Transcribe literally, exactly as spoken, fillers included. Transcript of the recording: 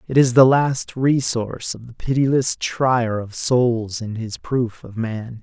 It is the last resource of the pitiless trier of souls in his proof of man.